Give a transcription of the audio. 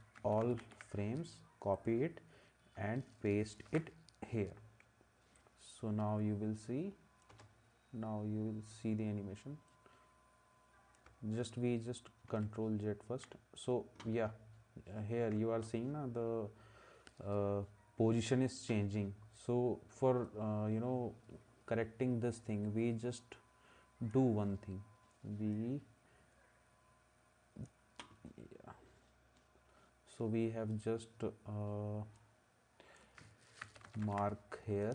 all frames, copy it and paste it here. So now you will see the animation. We just Control Z first. So yeah, here you are seeing now the position is changing. So for correcting this thing, we just do one thing. So we have just mark here